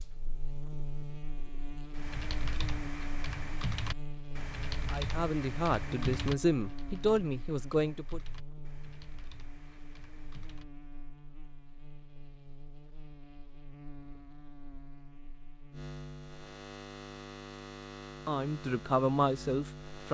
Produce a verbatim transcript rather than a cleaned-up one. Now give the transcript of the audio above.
I haven't the heart to dismiss him. He told me he was going to put... time to recover myself